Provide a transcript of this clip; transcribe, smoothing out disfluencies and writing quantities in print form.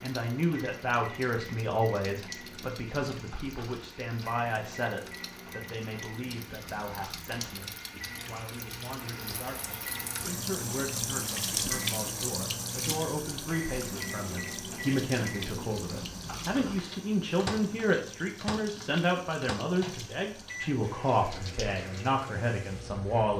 And I knew that thou hearest me always, but because of the people which stand by I said it, that they may believe that thou hast sent me. While we was wandering in the darkness, when certain words heard from Nerdball's door, the door opened 3 paces from him. He mechanically took hold of it. Haven't you seen children here at street corners sent out by their mothers to beg? She will cough and gag and knock her head against some wall